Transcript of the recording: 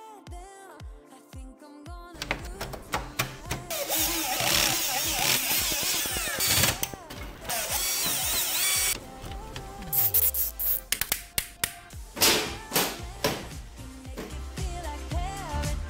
(no speech)